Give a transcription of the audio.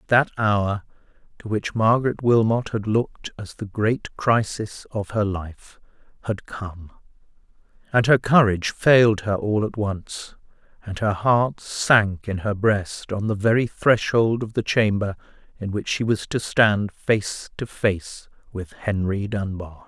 That hour, to which Margaret Wilmot had looked as the great crisis of her life, had come. And her courage failed her all at once, and her heart sank in her breast on the very threshold of the chamber in which she was to stand face to face with Henry Dunbar.